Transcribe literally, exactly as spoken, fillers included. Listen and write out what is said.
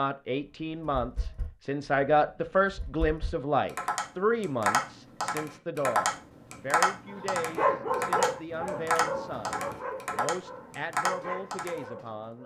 Not eighteen months since I got the first glimpse of light. Three months since the dawn. Very few days since the unveiled sun. Most admirable to gaze upon